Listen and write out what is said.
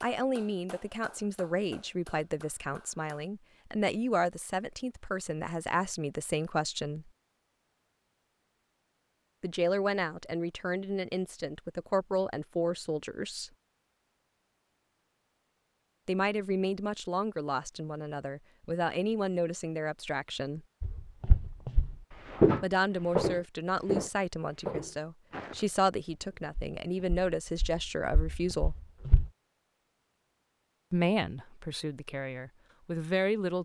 "I only mean that the Count seems the rage," replied the Viscount, smiling, "and that you are the 17th person that has asked me the same question." The jailer went out and returned in an instant with a corporal and 4 soldiers. They might have remained much longer lost in one another, without anyone noticing their abstraction. Madame de Morcerf did not lose sight of Monte Cristo. She saw that he took nothing, and even noticed his gesture of refusal. "Man," pursued the carrier, "with very little